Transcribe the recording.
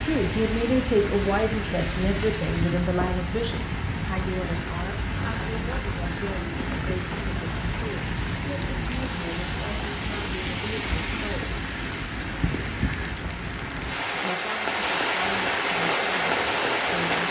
True, he had made her take a wide interest in everything within the line of vision. Had the owner's heart, after what it was doing, a great particular school, he had been made her with all his mind and ability of soul.